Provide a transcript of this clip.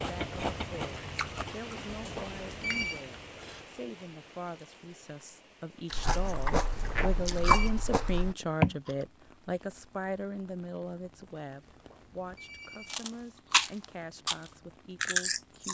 back on the floor. There was no fire anywhere, save in the farthest recess of each stall, where the lady in supreme charge of it, like a spider in the middle of its web, watched customers and cash box with equal